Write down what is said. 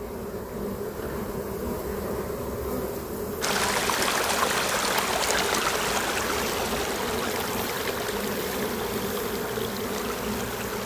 (no speech)